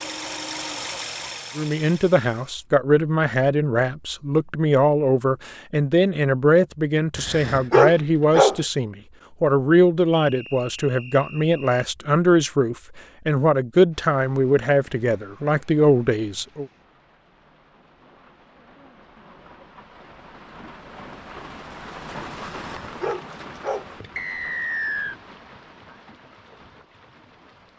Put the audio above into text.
Threw me into the house, got rid of my hat and wraps, looked me all over, and then in a breath began to say how glad he was to see me, what a real delight it was to have got me at last under his roof, and what a good time we would have together, like the old days.